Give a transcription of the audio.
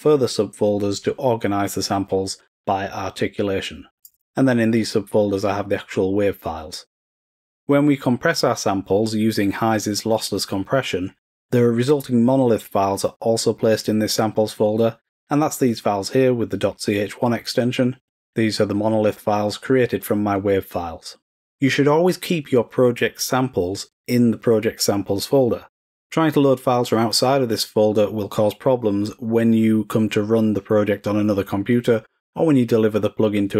further subfolders to organize the samples by articulation. And then in these subfolders I have the actual wave files. When we compress our samples using Heis's lossless compression, the resulting monolith files are also placed in this samples folder, and that's these files here with the .ch1 extension. These are the monolith files created from my wave files. You should always keep your project samples in the project samples folder. Trying to load files from outside of this folder will cause problems when you come to run the project on another computer or when you deliver the plugin to